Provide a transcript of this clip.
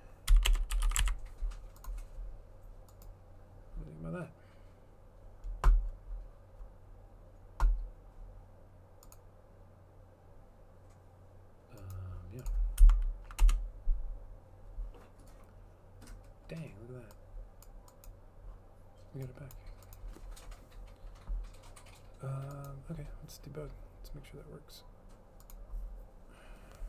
What do you think about that? Yeah. Dang, look at that. We got it back. Okay, let's debug. Let's make sure that works.